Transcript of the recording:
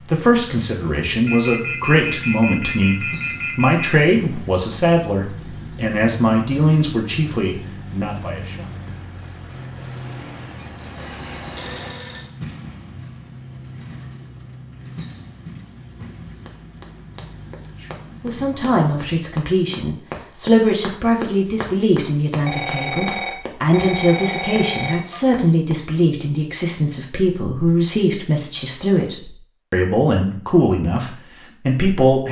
The first consideration was a great moment to me. My trade was a saddler, and as my dealings were chiefly not by a shop. For some time after its completion, Slowbridge had privately disbelieved in the Atlantic cable, and until this occasion had certainly disbelieved in the existence of people who received messages through it. Variable and cool enough, and people